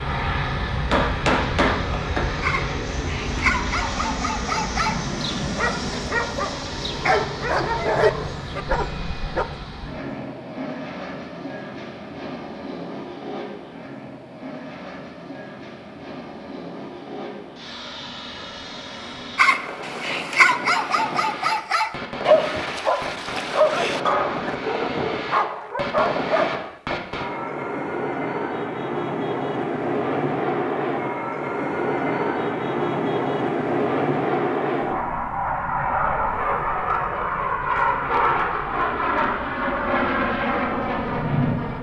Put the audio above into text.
(no speech)